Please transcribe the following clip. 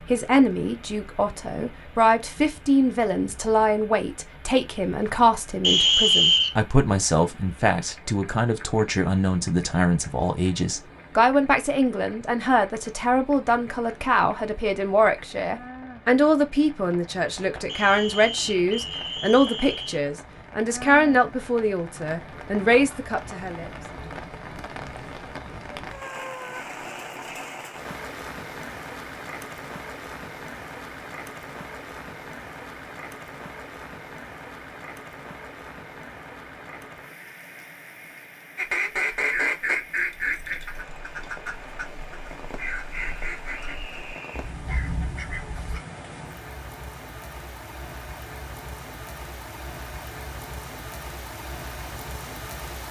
His enemy, Duke Otto, bribed 15 villains to lie in wait, take him, and cast him into prison. I put myself, in fact, to a kind of torture unknown to the tyrants of all ages. Guy went back to England and heard that a terrible dun-coloured cow had appeared in Warwickshire. And all the people in the church looked at Karen's red shoes and all the pictures, and as Karen knelt before the altar and raised the cup to her lips,